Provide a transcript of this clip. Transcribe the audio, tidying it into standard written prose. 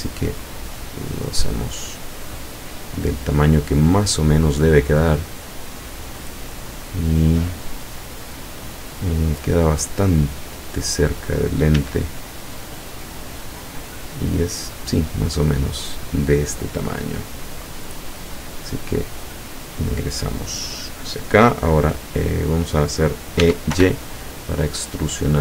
así que lo hacemos del tamaño que más o menos debe quedar, y queda bastante cerca del lente, y es, sí, más o menos de este tamaño. Así que ingresamos hacia acá. Ahora vamos a hacer EY para extrusionar